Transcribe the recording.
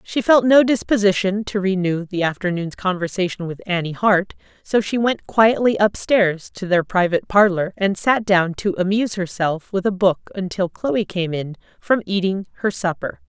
She felt no disposition to renew the afternoon's conversation with Annie Hart, so she went quietly upstairs to their private parlor and sat down to amuse herself with a book until Chloe came in from eating her supper.